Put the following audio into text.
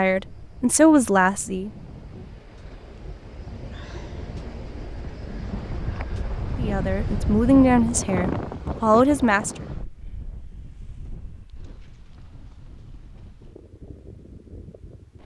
tired, and so was Lassie. The other, and smoothing down his hair, followed his master.